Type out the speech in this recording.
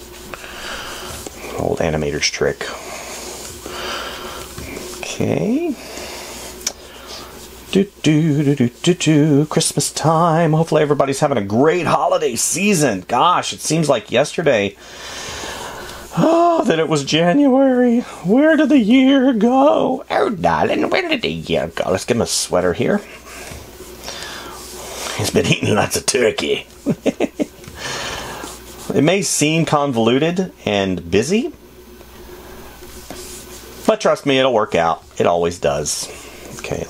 Old animator's trick. Okay. Christmas time. Hopefully everybody's having a great holiday season. Gosh, it seems like yesterday that it was January. Where did the year go? Oh, darling, where did the year go? Let's give him a sweater here. He's been eating lots of turkey. It may seem convoluted and busy, but trust me, it'll work out. It always does. Okay,